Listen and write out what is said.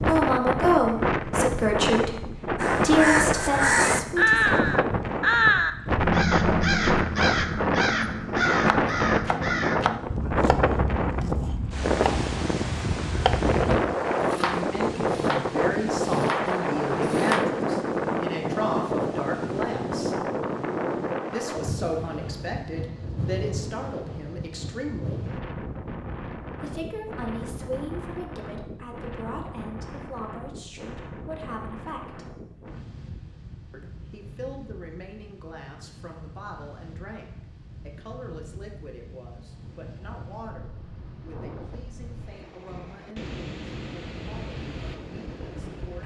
"Oh, Mama, go," said Gertrude. "Dearest, best, sweetest." Very soft and yielding mattress in a trough of dark glass. This was so unexpected that it startled him extremely. The figure of Undy swinging from a divot at the broad end of Lombard Street would have an effect. He filled the remaining glass from the bottle and drank. A colorless liquid it was, but not water, with a pleasing faint aroma and